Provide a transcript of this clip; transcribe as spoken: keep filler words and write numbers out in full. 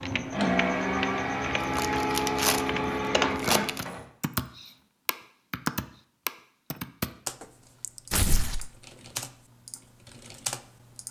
(no speech)